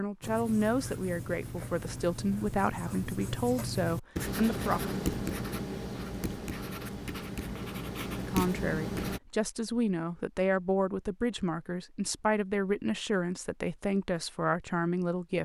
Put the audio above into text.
Colonel Chettle knows that we are grateful for the Stilton without having to be told so, and the contrary, just as we know that they are bored with the bridge markers in spite of their written assurance that they thanked us for our charming little gift.